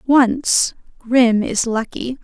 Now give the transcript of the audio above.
Once, Grim is lucky.